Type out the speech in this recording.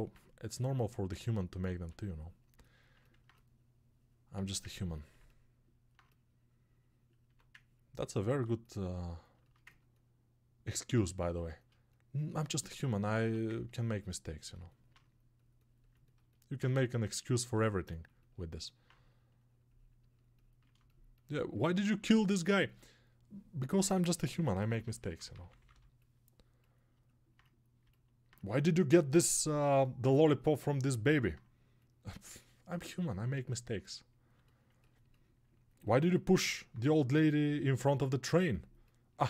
it's normal for the human to make them too, you know. I'm just a human. That's a very good excuse, by the way. I'm just a human, I can make mistakes, you know. You can make an excuse for everything with this. Yeah, why did you kill this guy? Because I'm just a human, I make mistakes, you know. Why did you get this, the lollipop from this baby? I'm human, I make mistakes. Why did you push the old lady in front of the train?